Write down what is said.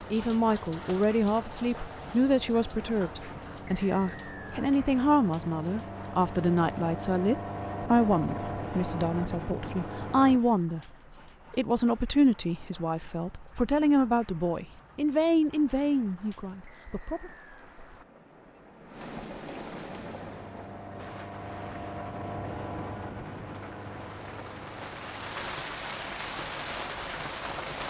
Even Michael, already half asleep, knew that she was perturbed, and he asked, "Can anything harm us, mother, after the night lights are lit?" "I wonder," Mr. Darling said thoughtfully. "I wonder." It was an opportunity, his wife felt, for telling him about the boy. "In vain, in vain," he cried. "The proper